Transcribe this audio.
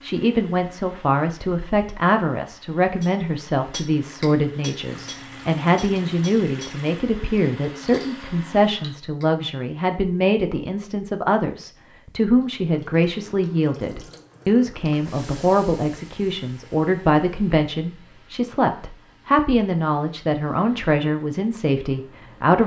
She even went so far as to affect avarice to recommend herself to these sordid natures, and had the ingenuity to make it appear that certain concessions to luxury had been made at the instance of others, to whom she had graciously yielded. News came of the horrible executions ordered by the Convention. She slept, happy in the knowledge that her own treasure was in safety, out of